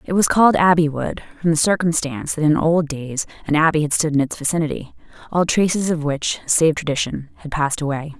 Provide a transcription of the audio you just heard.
It was called Abbeywood, from the circumstance that in old days an abbey had stood in its vicinity, all traces of which, save tradition, had passed away.